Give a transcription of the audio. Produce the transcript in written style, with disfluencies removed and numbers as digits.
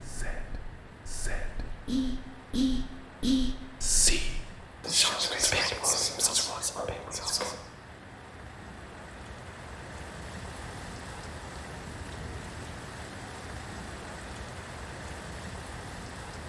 (no speech)